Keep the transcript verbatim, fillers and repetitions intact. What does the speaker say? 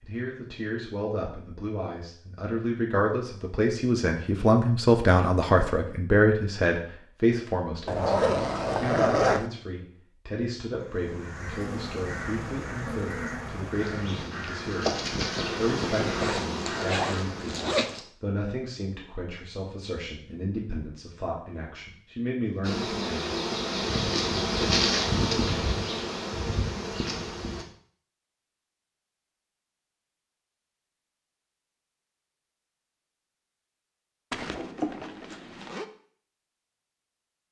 And here the tears welled up in the blue eyes, and utterly regardless of the place he was in, he flung himself down on the hearthrug and buried his head face foremost in his arms. Now got his hands free, Teddy stood up bravely and told the story briefly and clearly to the great amusement of his hearers. First by the company, though nothing seemed to quench her self-assertion and independence of thought and action. She made me learn to